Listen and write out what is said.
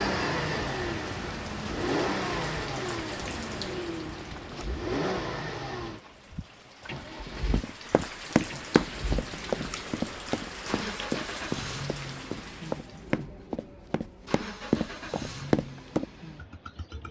(no speech)